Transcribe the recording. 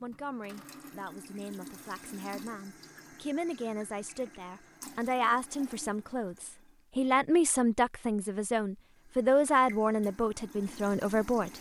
Montgomery, that was the name of the flaxen-haired man, came in again as I stood there, and I asked him for some clothes. He lent me some duck things of his own, for those I had worn in the boat had been thrown overboard.